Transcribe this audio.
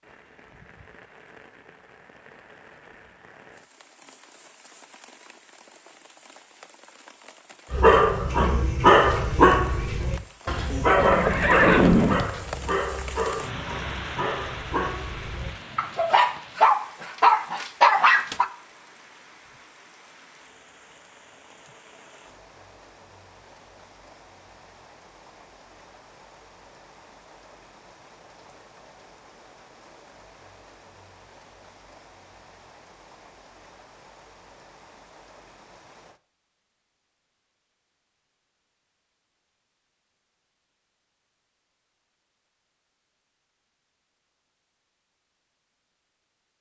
(no speech)